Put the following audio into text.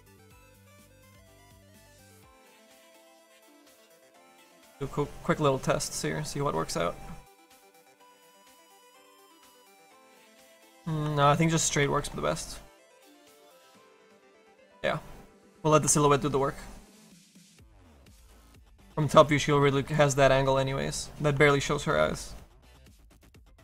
Do quick little tests here, see what works out. No, I think just straight works the best. Yeah, we'll let the silhouette do the work. From top view, she already has that angle anyways. That barely shows her eyes.